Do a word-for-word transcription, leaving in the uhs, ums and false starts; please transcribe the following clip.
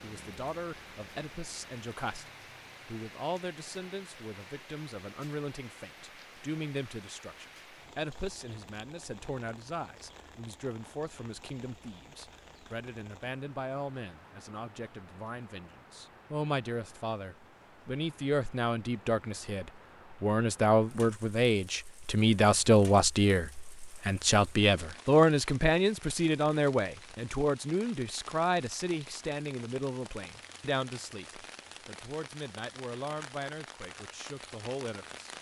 who was the daughter of Oedipus and Jocasta, who with all their descendants were the victims of an unrelenting fate, dooming them to destruction. Oedipus, in his madness, had torn out his eyes, and was driven forth from his kingdom Thebes, dreaded and abandoned by all men, as an object of divine vengeance. O my dearest father, beneath the earth now in deep darkness hid, worn as thou wert with age, to me thou still wast dear, and shalt be ever. Thor and his companions proceeded on their way, and towards noon descried a city standing in the middle of a plain, down to sleep. But towards midnight were alarmed by an earthquake which shook the whole edifice.